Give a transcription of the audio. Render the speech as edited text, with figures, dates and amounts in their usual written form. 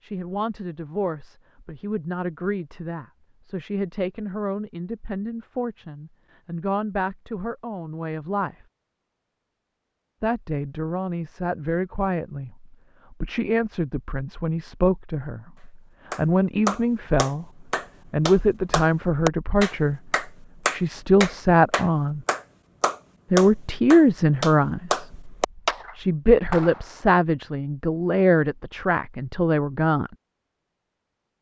She had wanted a divorce, but he would not agree to that. So she had taken her own independent fortune and gone back to her own way of life. That day Dorani sat very quietly, but she answered the Prince when he spoke to her. And when evening fell, and with it the time for her departure, she still sat on. There were tears in her eyes. She bit her lips savagely and glared at the track until they were gone.